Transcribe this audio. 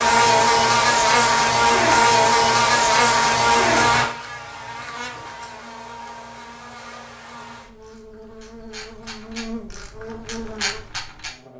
(no speech)